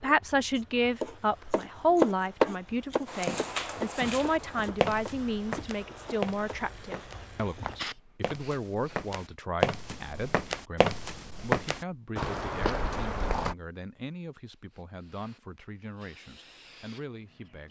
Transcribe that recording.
Perhaps I should give up my whole life to my beautiful face, and spend all my time devising means to make it still more attractive. Eloquence. If it were worth while to try, added Grimaud. But he had bristled the hair infinitely longer than any of his people had done for 3 generations, and really he begged